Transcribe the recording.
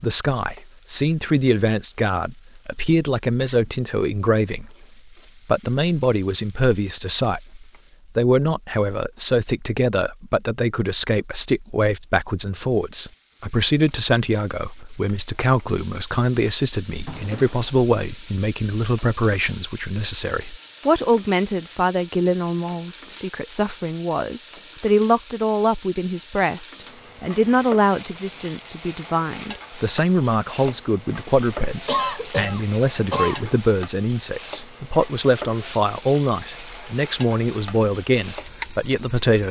The sky, seen through the advanced guard, appeared like a mezzotinto engraving, but the main body was impervious to sight. They were not, however, so thick together but that they could escape a stick waved backwards and forwards. I proceeded to Santiago, where Mr. Cowclew most kindly assisted me in every possible way in making the little preparations which were necessary. What augmented Father Gillenormand's secret suffering was that he locked it all up within his breast, and did not allow its existence to be divined. The same remark holds good with the quadrupeds, and in a lesser degree with the birds and insects. The pot was left on fire all night. The next morning it was boiled again, but yet the potatoes